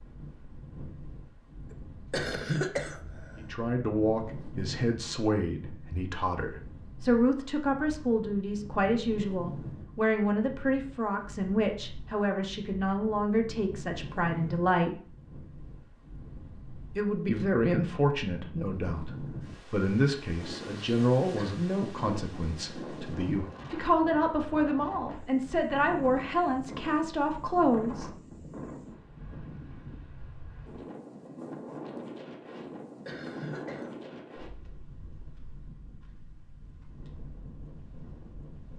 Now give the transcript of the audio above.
He tried to walk, his head swayed, and he tottered. So Ruth took up her school duties quite as usual, wearing one of the pretty frocks in which, however, she could no longer take such pride and delight. It would be very unfortunate, no doubt, but in this case, a general was of no consequence to the youth. He called it out before them all, and said that I wore Helen's cast-off clothes.